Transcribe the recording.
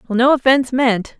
Well, no offense meant.